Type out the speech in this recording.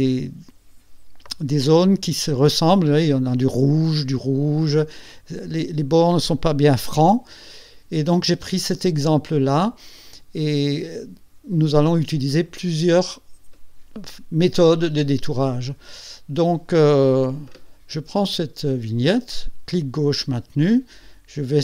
des zones qui se ressemblent. Il y en a du rouge. Les bords ne sont pas bien francs. Et donc j'ai pris cet exemple-là et nous allons utiliser plusieurs méthodes de détourage. Donc je prends cette vignette, clic gauche maintenu, je vais